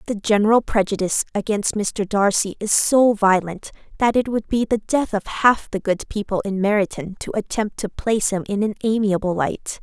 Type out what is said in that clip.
The general prejudice against Mr. Darcy is so violent that it would be the death of half the good people in Meryton to attempt to place him in an amiable light.